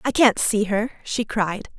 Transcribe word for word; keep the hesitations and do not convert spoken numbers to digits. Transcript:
I can't see her, she cried.